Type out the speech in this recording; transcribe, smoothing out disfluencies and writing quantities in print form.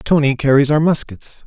Tony carries our muskets.